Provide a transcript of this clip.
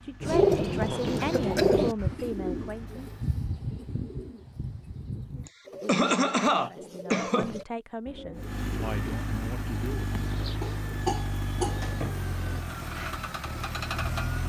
She dreaded addressing any other form of female acquaintance. It was not interesting enough to undertake her mission. I don't know what to do.